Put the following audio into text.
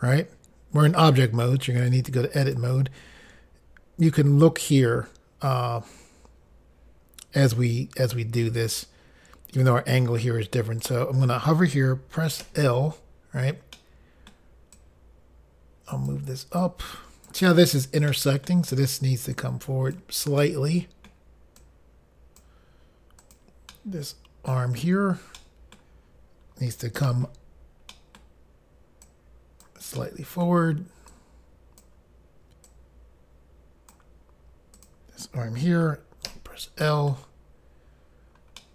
right? We're in object mode, so you're going to need to go to edit mode. You can look here as we do this, even though our angle here is different. So I'm going to hover here, press L, right? I'll move this up. See how this is intersecting? So this needs to come forward slightly. This arm here needs to come slightly forward. This arm here, press L.